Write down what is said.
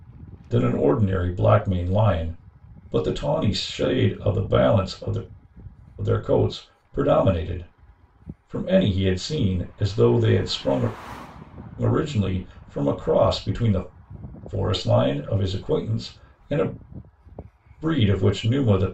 than an ordinary black maned lion, but the tawny shade of the balance of their coats predominated from any he had seen, as though they had sprung originally from a cross between the forest lion of his acquaintance and a breed of which Numa the